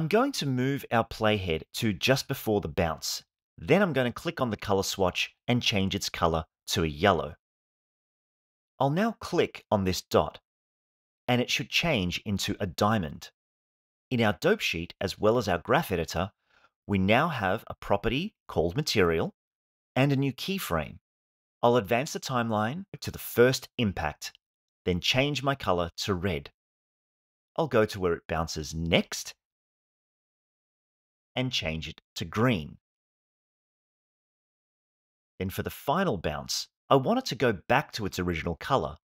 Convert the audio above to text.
I'm going to move our playhead to just before the bounce. Then I'm going to click on the color swatch and change its color to a yellow. I'll now click on this dot, and it should change into a diamond. In our dope sheet, as well as our graph editor, we now have a property called material and a new keyframe. I'll advance the timeline to the first impact, then change my color to red. I'll go to where it bounces next and change it to green. Then for the final bounce, I want it to go back to its original color,